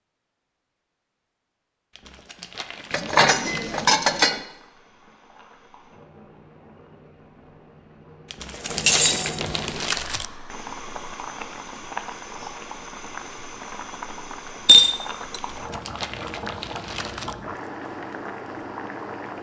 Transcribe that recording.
(no speech)